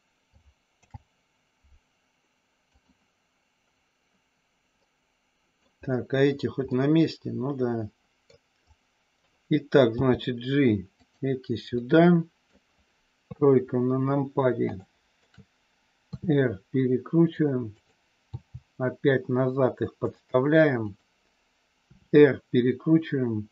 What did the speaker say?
Так, а эти хоть на месте? Ну да. Итак, значит, G. Эти сюда. Тройка на нампаде. R перекручиваем. Опять назад их подставляем. R перекручиваем.